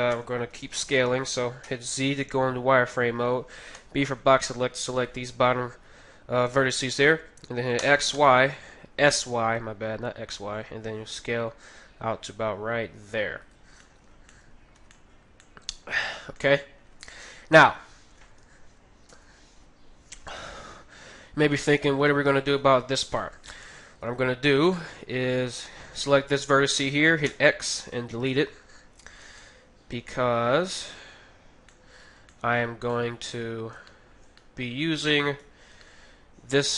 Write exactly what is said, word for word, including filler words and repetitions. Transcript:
Uh, we're going to keep scaling, so hit Z to go into wireframe mode. B for box select, select these bottom uh, vertices here, and then hit X, Y, S, Y, my bad, not X, Y, and then you scale out to about right there. Okay, now you may be thinking, what are we going to do about this part? What I'm going to do is select this vertex here, hit X, and delete it, because I am going to be using this